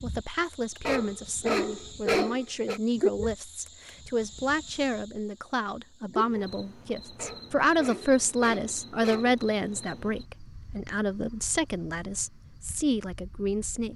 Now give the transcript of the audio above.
with the pathless pyramids of sand where the mitred Negro lifts to his black cherub in the cloud abominable gifts. For out of the first lattice are the red lands that break, and out of the second lattice sea like a green snake.